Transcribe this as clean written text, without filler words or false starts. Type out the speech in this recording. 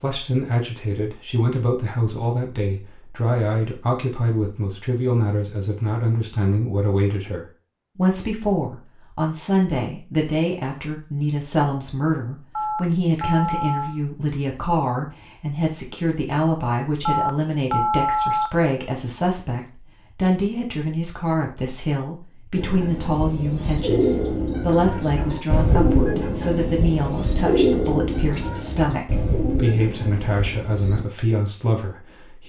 Flushed and agitated, she went about the house all that day, dry-eyed, occupied with most trivial matters, as if not understanding what awaited her. Once before, on Sunday, the day after Nita Selim's murder, when he had come to interview Lydia Carr and had secured the alibi which had eliminated Dexter Sprague as a suspect, Dundee had driven his car up this hill, between the tall yew hedges. The left leg was drawn upward so that the knee almost touched the bullet-pierced stomach. Behaved to Natasha as an affianced lover.